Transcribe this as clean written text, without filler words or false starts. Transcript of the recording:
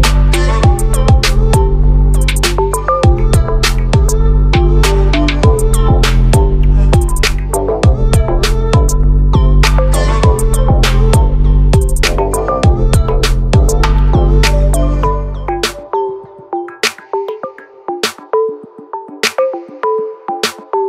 (no speech)